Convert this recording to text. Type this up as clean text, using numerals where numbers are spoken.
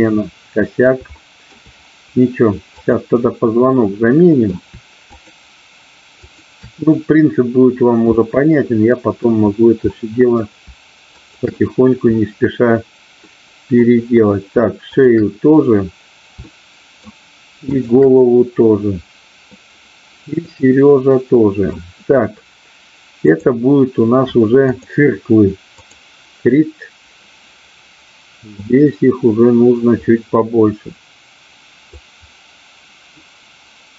Косяк. Ничего, сейчас тогда позвонок заменим. Ну, принцип будет вам уже понятен. Я потом могу это все дело потихоньку, не спеша переделать. Так, шею тоже. И голову тоже. И Сережа тоже. Так, это будет у нас уже цирклы. Крит. Здесь их уже нужно чуть побольше.